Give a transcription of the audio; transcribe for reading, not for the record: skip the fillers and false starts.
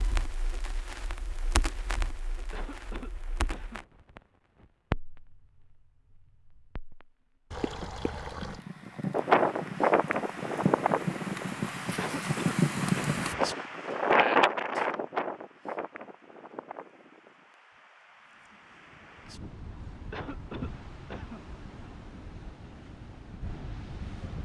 (no speech)